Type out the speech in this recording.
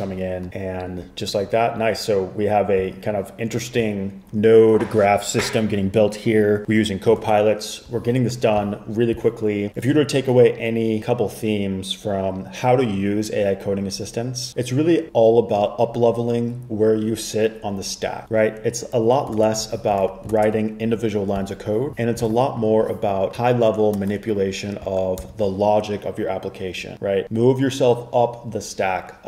coming in, and just like that, nice. So we have a kind of interesting node graph system getting built here. We're using copilots. We're getting this done really quickly. If you were to take away any couple themes from how to use AI coding assistants, it's really all about up-leveling where you sit on the stack, right? It's a lot less about writing individual lines of code, and it's a lot more about high-level manipulation of the logic of your application, right? Move yourself up the stack